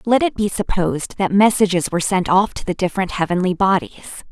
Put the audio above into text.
Let it be supposed that messages were sent off to the different heavenly bodies.